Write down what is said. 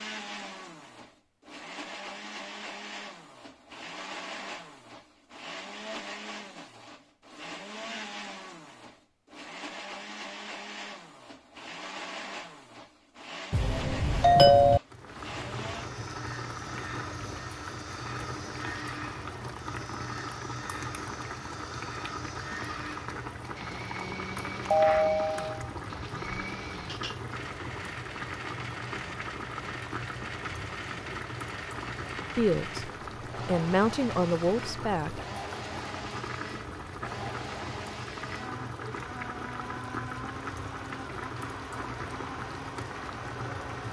Fields, and mounting on the wolf's back,